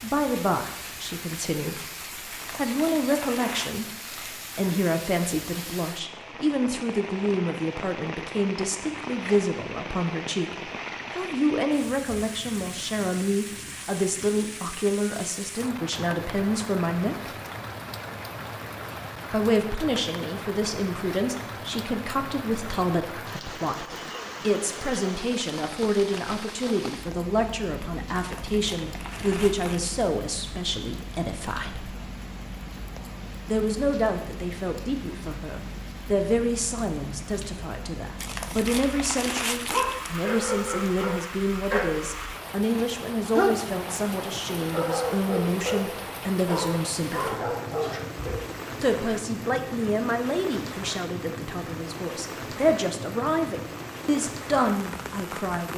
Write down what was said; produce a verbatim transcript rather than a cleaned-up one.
By the by," she continued, "have you any recollection?" And here I fancied that a blush, even through the gloom of the apartment, became distinctly visible upon her cheek. "Have you any recollection, mon cher ami, of this little ocular assistant which now depends from my neck?" By way of punishing me for this imprudence, she concocted with Talbot a plot. Its presentation afforded an opportunity for the lecture upon affectation with which I was so especially edified. There was no doubt that they felt deeply for her. Their very silence testified to that. But in every century, and ever since England has been what it is, an Englishman has always felt somewhat ashamed of his own emotion and of his own sympathy. "Sir Percy Blakeney and my lady," he shouted at the top of his voice. "They're just arriving." "'Tis done," I cried